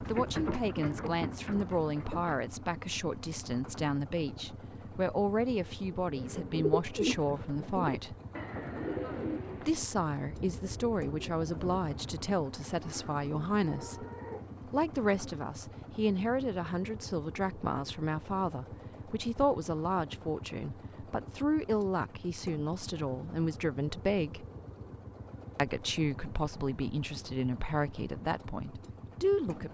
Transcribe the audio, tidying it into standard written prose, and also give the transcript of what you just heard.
The watching pagans glanced from the brawling pirates back a short distance down the beach, where already a few bodies had been washed ashore from the fight. "This, sire, is the story which I was obliged to tell to satisfy your highness. Like the rest of us, he inherited 100 silver drachmas from our father, which he thought was a large fortune, but through ill luck he soon lost it all, and was driven to beg." Agachoo could possibly be interested in a parakeet at that point. "Do look at